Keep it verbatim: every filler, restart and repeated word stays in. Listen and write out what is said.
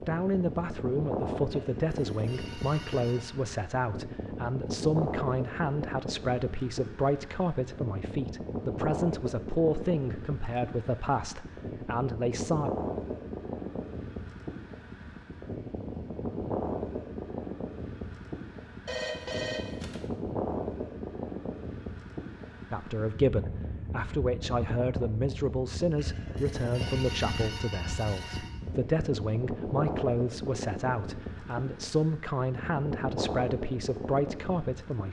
Down in the bathroom at the foot of the debtor's wing, my clothes were set out, and some kind hand had spread a piece of bright carpet for my feet. The present was a poor thing compared with the past, and they sighed. Chapter of Gibbon, after which I heard the miserable sinners return from the chapel to their cells. The debtor's wing, my clothes were set out, and some kind hand had spread a piece of bright carpet for my